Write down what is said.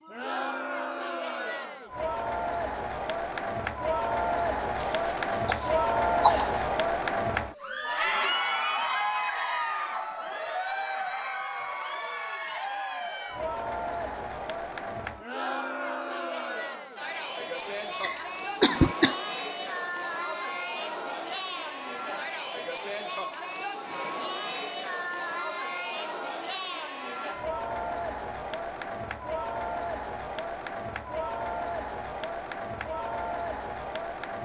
(no speech)